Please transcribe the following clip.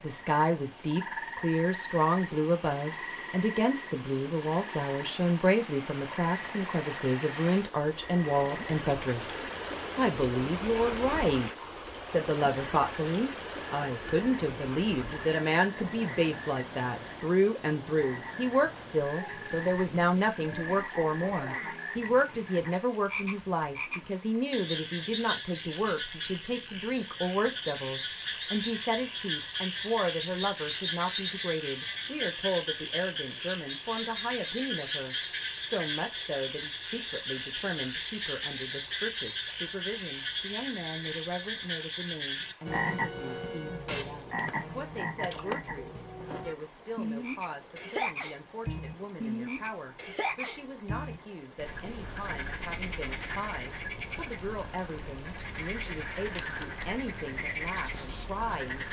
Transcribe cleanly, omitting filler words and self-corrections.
The sky was deep, clear, strong blue above, and against the blue the wallflowers shone bravely from the cracks and crevices of ruined arch and wall and buttress. "I believe you're right," said the lover thoughtfully. "I couldn't have believed that a man could be base like that, through and through." He worked still, though there was now nothing to work for more. He worked as he had never worked in his life, because he knew that if he did not take to work, he should take to drink or worse devils. And he set his teeth and swore that her lover should not be degraded. We are told that the arrogant German formed a high opinion of her, so much so that he secretly determined to keep her under the strictest supervision. The young man made a reverent note of the name, and the interview seemed played out. What they said were true. There was still no cause for killing the unfortunate woman in their power, for she was not accused at any time of having been a spy. Told the girl everything, and when she was able to do anything but laugh and cry and